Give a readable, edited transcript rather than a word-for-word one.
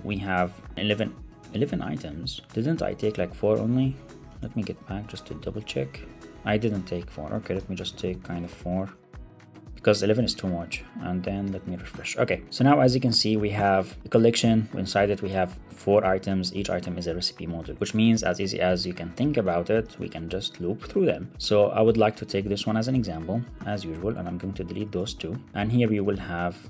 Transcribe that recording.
we have 11 items. Didn't I take like 4 only? Let me get back just to double check. I didn't take 4. Okay, let me just take kind of 4 because 11 is too much. And then let me refresh. Okay, so now as you can see, we have a collection. Inside it, we have 4 items. Each item is a recipe module, which means as easy as you can think about it, we can just loop through them. So I would like to take this one as an example, as usual, and I'm going to delete those 2. And here we will have